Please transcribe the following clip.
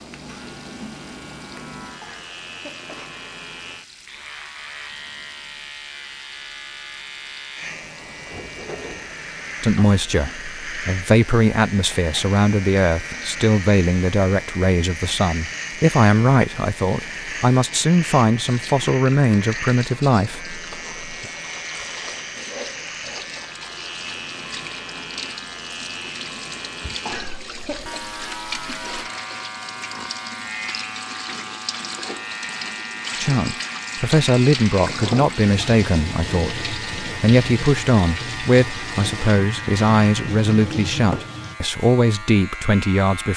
Moisture. A vapory atmosphere surrounded the earth, still veiling the direct rays of the sun. If I am right, I thought, I must soon find some fossil remains of primitive life. Chance. Professor Lidenbrock could not be mistaken, I thought, and yet he pushed on, with, I suppose, his eyes resolutely shut, always deep 20 yards before.